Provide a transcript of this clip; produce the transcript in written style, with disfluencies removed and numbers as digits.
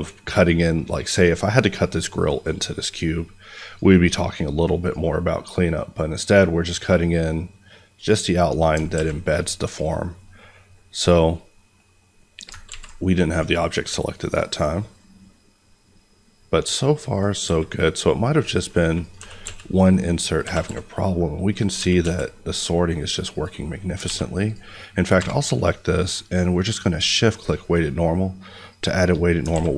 cutting in, like say if I had to cut this grill into this cube, we'd be talking a little bit more about cleanup, but instead we're just cutting in just the outline that embeds the form. So we didn't have the object selected that time, but so far so good. So it might have just been one insert having a problem. We can see that the sorting is just working magnificently. In fact, I'll select this and we're just going to shift click weighted normal to add a weighted normal